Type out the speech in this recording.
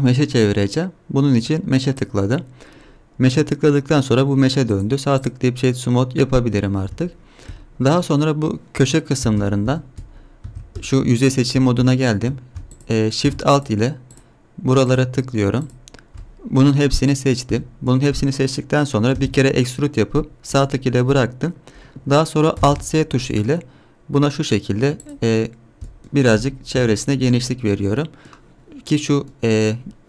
meşe çevireceğim. Bunun için meşe tıkladı. Meşe tıkladıktan sonra bu meşe döndü. Sağ tıklayıp Shade to Mode yapabilirim artık. Daha sonra bu köşe kısımlarından şu yüzey seçim moduna geldim. Shift Alt ile buralara tıklıyorum. Bunun hepsini seçtim. Bunun hepsini seçtikten sonra bir kere extrude yapıp sağ tık ile bıraktım. Daha sonra Alt S tuşu ile buna şu şekilde birazcık çevresine genişlik veriyorum. Ki şu